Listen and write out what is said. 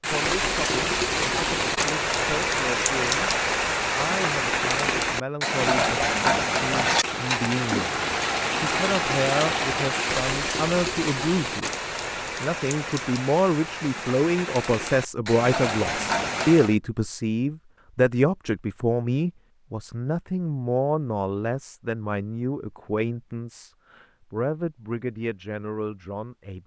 melancholy inconvenience. He cannot help it has some honor to a beauty. Nothing could be more richly flowing or possess a brighter gloss. Clearly to perceive that the object before me was nothing more nor less than my new acquaintance, Brevet Brigadier General John A.